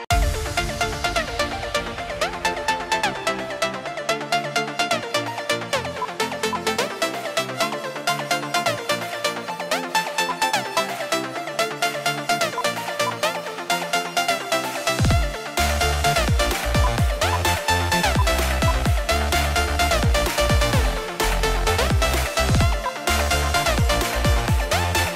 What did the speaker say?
(no speech)